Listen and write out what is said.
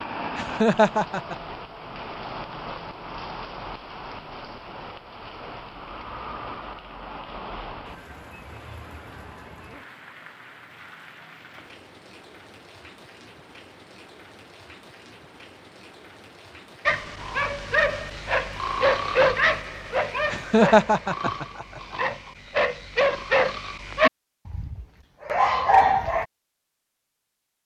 (no speech)